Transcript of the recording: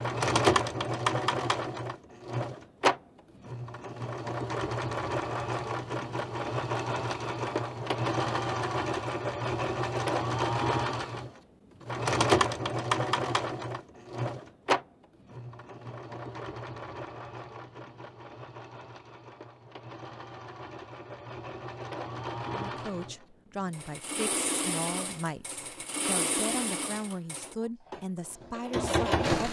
Drawn by 6 small mice. Fell dead on the ground where he stood, and the spider circled